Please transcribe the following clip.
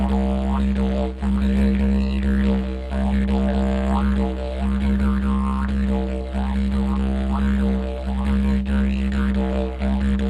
(no speech)